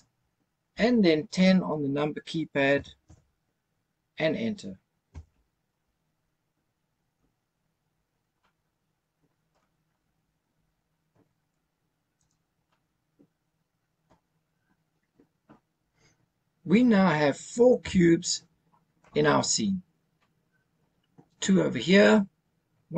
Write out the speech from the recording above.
and then 10 on the number keypad and enter. We now have 4 cubes in our scene. 2 over here,